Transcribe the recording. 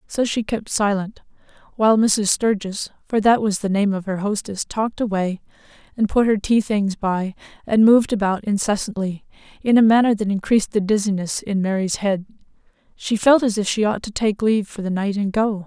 so she kept silent, while Mrs. Sturgis, for that was the name of her hostess, talked away, and put her tea things by, and moved about incessantly, in a manner that increased the dizziness in Mary's head. She felt as if she ought to take leave for the night and go.